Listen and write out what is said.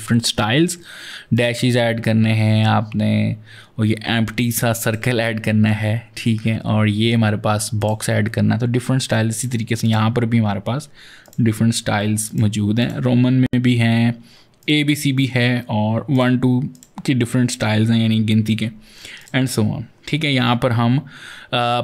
Different styles, dashes add करने हैं आपने, और ये एम्प्टी सा सर्कल ऐड करना है, ठीक है, और ये हमारे पास बॉक्स ऐड करना है। तो डिफरेंट स्टाइल इसी तरीके से यहाँ पर भी हमारे पास डिफरेंट स्टाइल्स मौजूद हैं। रोमन में भी हैं, ABC भी है, और 1 2 की डिफरेंट स्टाइल्स हैं यानी गिनती के, एंड सो ऑन, ठीक है। यहाँ पर हम